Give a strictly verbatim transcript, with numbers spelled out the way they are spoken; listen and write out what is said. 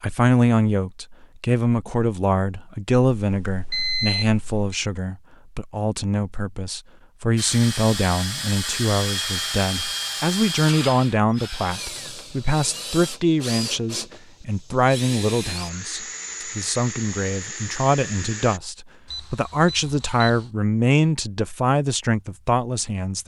I finally unyoked, gave him a quart of lard, a gill of vinegar, and a handful of sugar, but all to no purpose, for he soon fell down and in two hours was dead. As we journeyed on down the Platte, we passed thrifty ranches and thriving little towns. His sunken grave and trod it into dust, but the arch of the tire remained to defy the strength of thoughtless hands